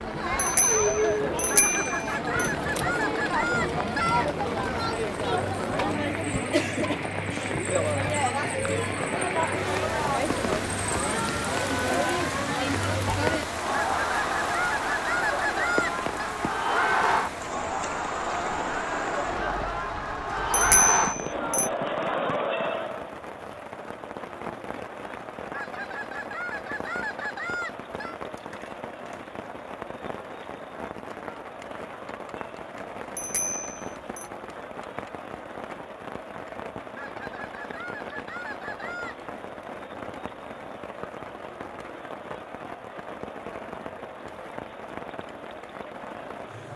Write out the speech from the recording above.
(no speech)